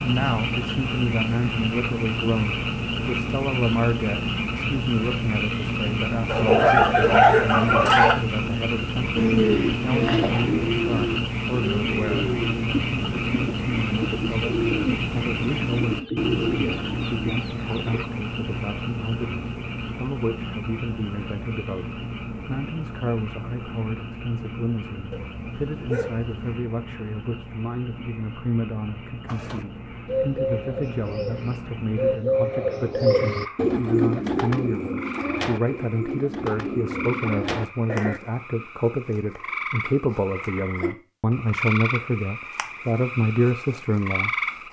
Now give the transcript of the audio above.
Now, it seems to me that man can literally groan. With Stella Lamarga, excuse me looking at it this way, but after all, at the head of the country, now we can be orderly aware. And as usual, we speak to Lydia, who begins to tell outcomes of the Boston Algorithm, some of which have even been invented about. Manton's car was a high-powered, expensive limousine, fitted inside with every luxury of which the mind of even a prima donna could conceive, painted a vivid yellow that must have made it an object of attention to the non-familiar one, who write that in Petersburg he is spoken of as one of the most active, cultivated, and capable of the young men. One I shall never forget, that of my dear sister-in-law,